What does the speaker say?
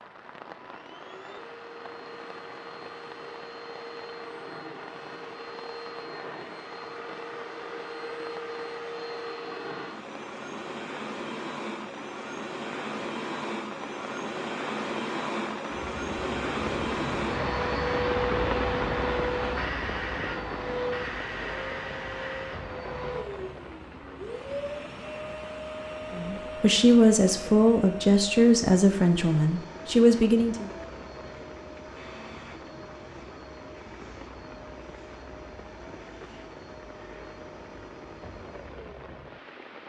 For she was as full of gestures as a Frenchwoman. She was beginning to...